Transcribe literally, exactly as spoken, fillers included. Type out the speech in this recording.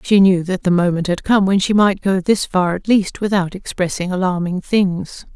She knew that the moment had come when she might go this far at least without expressing alarming things.